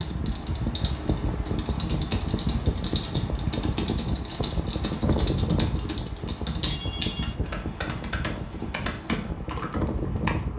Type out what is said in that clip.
(no speech)